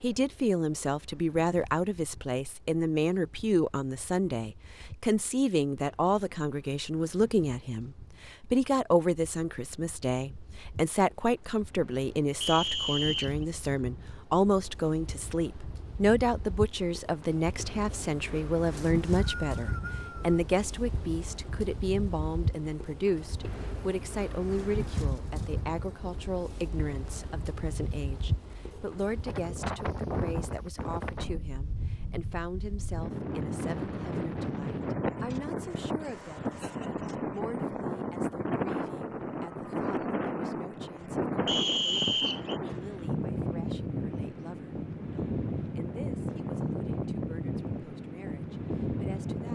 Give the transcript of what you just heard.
He did feel himself to be rather out of his place in the manor pew on the Sunday, conceiving that all the congregation was looking at him. But he got over this on Christmas Day, and sat quite comfortably in his soft corner during the sermon, almost going to sleep. No doubt the butchers of the next half-century will have learned much better, and the Guestwick beast, could it be embalmed and then produced, would excite only ridicule at the agricultural ignorance of the present age. But Lord de Guest took the praise that was offered to him, and found himself in a seventh heaven of delight. I'm not so sure of that, he said, mournfully as though grieving at the thought that there was no chance of communicating with Lily by thrashing her late lover. In this he was alluding to Bernard's proposed marriage, but as to that